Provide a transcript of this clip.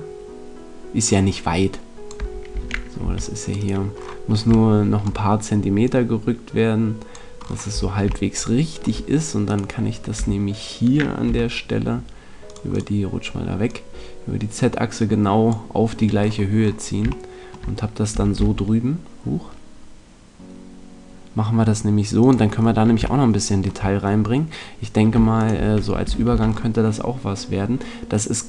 ist ja nicht weit. So, das ist ja hier, muss nur noch ein paar Zentimeter gerückt werden, dass es so halbwegs richtig ist, und dann kann ich das nämlich hier an der Stelle über die, rutsch mal da weg, über die Z-Achse genau auf die gleiche Höhe ziehen und habe das dann so drüben. Machen wir das nämlich so, und dann können wir da nämlich auch noch ein bisschen Detail reinbringen. Ich denke mal, so als Übergang könnte das auch was werden. Das ist